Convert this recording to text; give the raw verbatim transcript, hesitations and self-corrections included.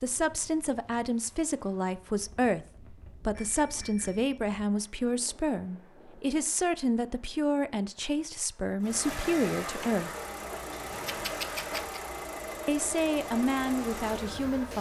The substance of Adam's physical life was earth, but the substance of Abraham was pure sperm. It is certain that the pure and chaste sperm is superior to earth. They say a man without a human father